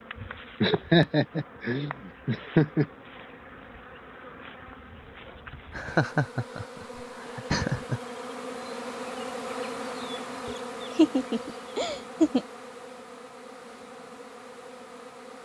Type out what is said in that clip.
(no speech)